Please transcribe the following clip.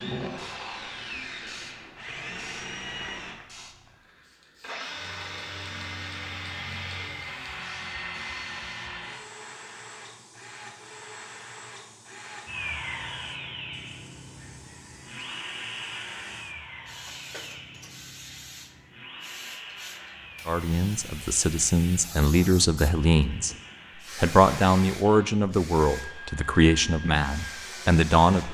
Guardians of the citizens and leaders of the Hellenes, had brought down the origin of the world to the creation of man and the dawn of